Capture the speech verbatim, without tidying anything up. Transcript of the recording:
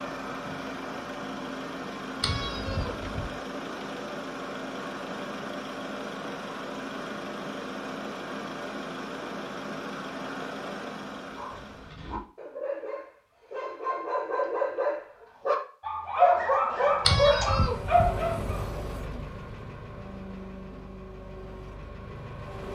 (no speech)